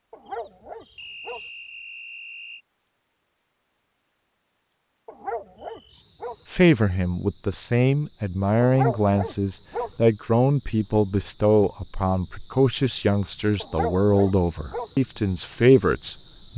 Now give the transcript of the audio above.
Favor him with the same admiring glances that grown people bestow upon precocious youngsters the world over. Chieftain's favorites